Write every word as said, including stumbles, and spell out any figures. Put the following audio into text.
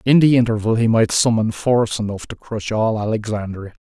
In the interval he might summon force enough to crush all Alexandria.